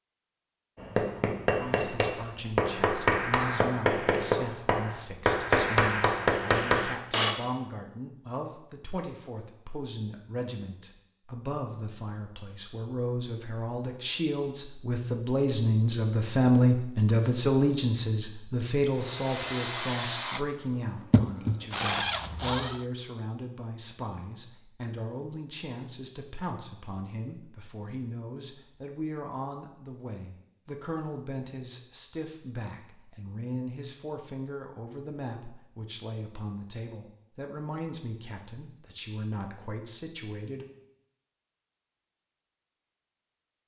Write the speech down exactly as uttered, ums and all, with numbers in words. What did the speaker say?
Across his arching chest and his mouth was set in a fixed smile. I am Captain Baumgarten of the twenty-fourth Posen Regiment. Above the fireplace were rows of heraldic shields with the blazonings of the family and of its allegiances, the fatal Saltire cross breaking out on each of them. While we are surrounded by spies, and our only chance is to pounce upon him before he knows that we are on the way. The colonel bent his stiff back and ran his forefinger over the map which lay upon the table. That reminds me, Captain, that you are not quite situated